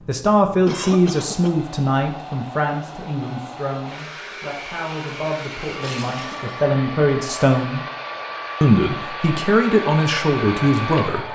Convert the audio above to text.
The star-filled seas are smooth tonight, from France to England's throne, that towers above the Portland light, the felon-curried stone. Wounded, he carried it on his shoulder to his brother,